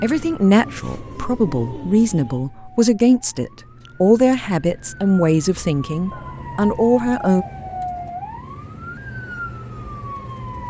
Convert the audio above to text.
Everything natural, probable, reasonable was against it. All their habits and ways of thinking, and all her own